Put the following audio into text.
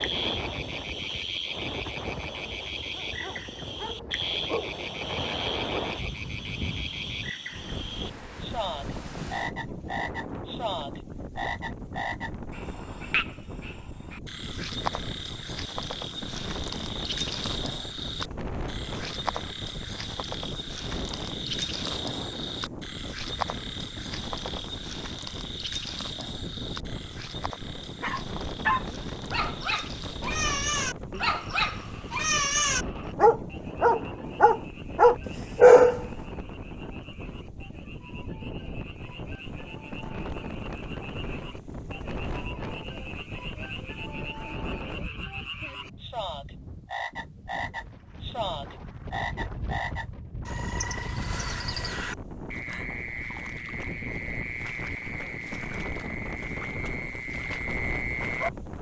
Frog. Frog. Frog. Frog.